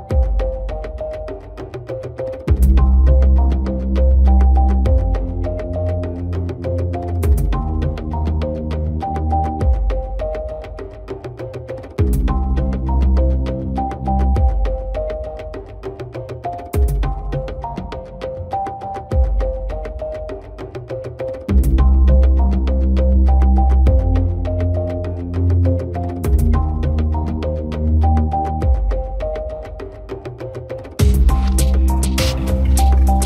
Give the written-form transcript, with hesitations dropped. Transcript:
(no speech)